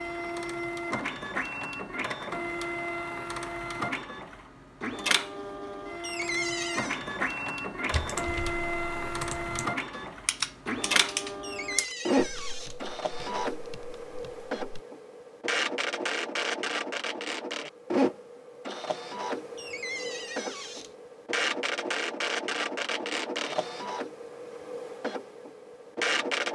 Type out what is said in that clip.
(no speech)